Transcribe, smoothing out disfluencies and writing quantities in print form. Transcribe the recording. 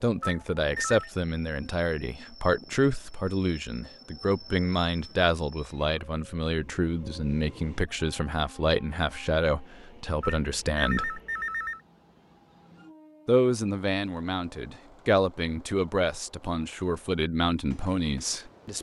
Don't think that I accept them in their entirety. Part truth, part illusion. The groping mind dazzled with light of unfamiliar truths and making pictures from half light and half shadow to help it understand. Those in the van were mounted, galloping two abreast upon sure-footed mountain ponies.